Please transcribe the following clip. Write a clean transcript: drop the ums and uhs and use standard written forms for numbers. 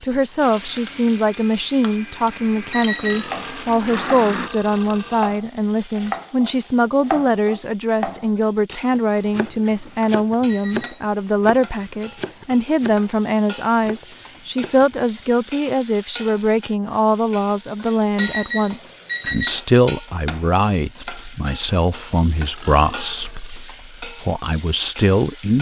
To herself she seemed like a machine talking mechanically, while her soul stood on one side and listened. When she smuggled the letters addressed in Gilbert's handwriting to Miss Anna Williams out of the letter packet, and hid them from Anna's eyes, she felt as guilty as if she were breaking all the laws of the land at once. And still I writhed myself from his grasp, for I was still in